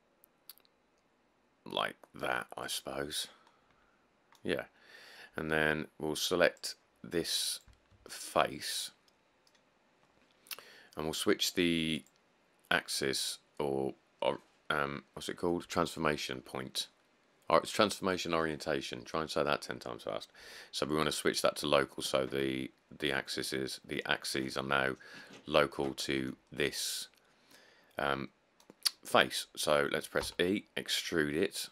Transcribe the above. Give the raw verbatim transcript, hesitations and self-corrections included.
like that, I suppose. Yeah, and then we'll select this face and we'll switch the axis, or, or um, what's it called, transformation point. Or it's transformation orientation. Try and say that ten times fast. So we want to switch that to local, so the the axis is the axes are now local to this um, face. So let's press E, extrude it,